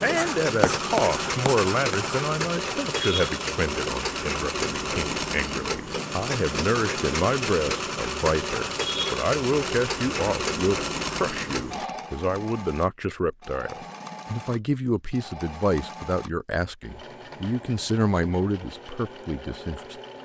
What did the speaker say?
and at a cost more lavish than I myself should have expended on it," interrupted the king angrily. "I have nourished in my breast a viper, but I will cast you off, will crush you, as I would the noxious reptile." "And if I give you a piece of advice without your asking, will you consider my motive is perfectly disinterested?"